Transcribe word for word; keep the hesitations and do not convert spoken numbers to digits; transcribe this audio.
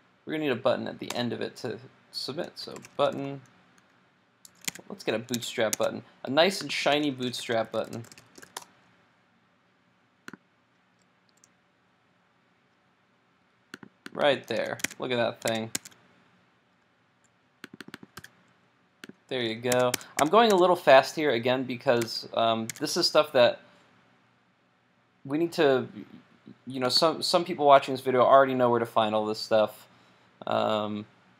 we're going to need a button at the end of it to submit. So button, let's get a bootstrap button. A nice and shiny bootstrap button. Right there. Look at that thing. There you go. I'm going a little fast here again because um, this is stuff that we need to, you know, some some people watching this video already know where to find all this stuff. Um,